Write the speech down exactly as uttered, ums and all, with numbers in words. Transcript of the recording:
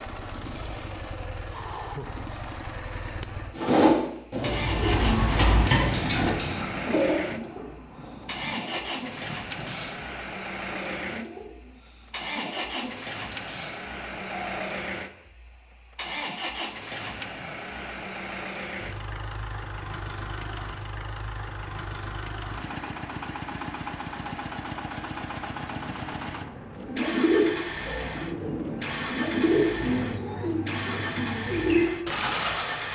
(no speech)